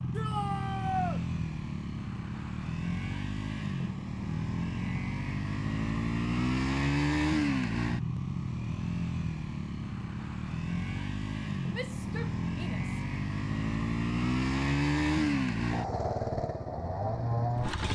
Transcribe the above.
(no speech)